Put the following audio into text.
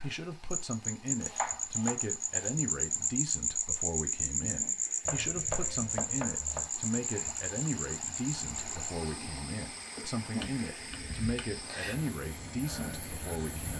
He should have put something in it to make it, at any rate, decent before we came in. He should have put something in it to make it, at any rate, decent before we came in. Something in it to make it, at any rate, decent before we came in.